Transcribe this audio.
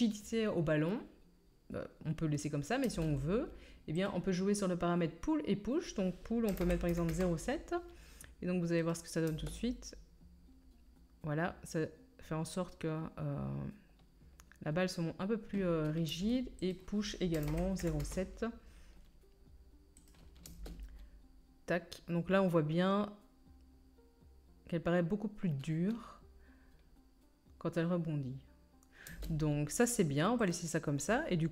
fixé au ballon. On peut le laisser comme ça, mais si on veut, eh bien, on peut jouer sur le paramètre pull et push. Donc pull, on peut mettre par exemple 0,7. Et donc vous allez voir ce que ça donne tout de suite. Voilà, ça fait en sorte que la balle se montre un peu plus rigide. Et push également 0,7. Tac. Donc là, on voit bien qu'elle paraît beaucoup plus dure quand elle rebondit. Donc ça, c'est bien. On va laisser ça comme ça. Et du